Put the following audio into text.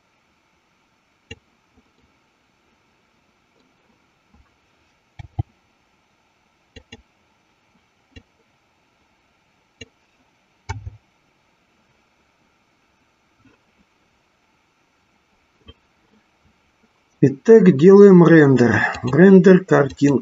Итак, делаем рендер. Рендер картинки.